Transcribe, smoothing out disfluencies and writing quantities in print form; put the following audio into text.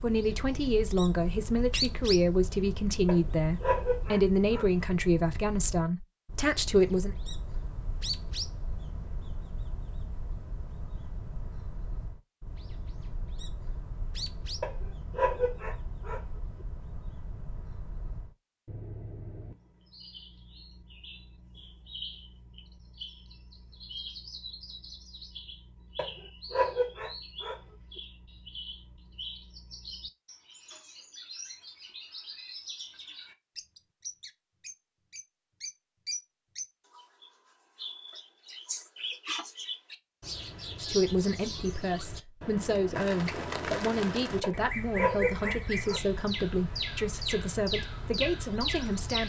For nearly 20 years longer, his military career was to be continued there, and in the neighboring country of Afghanistan. Attached to it was an empty purse, Monceux's own, but one indeed which at that morn held the 100 pieces so comfortably. "Mistress," said the servant, "the gates of Nottingham stand